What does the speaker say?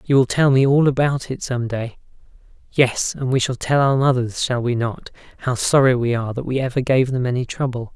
You will tell me all about it some day. Yes, and we shall tell our mothers, shall we not, how sorry we are that we ever gave them any trouble.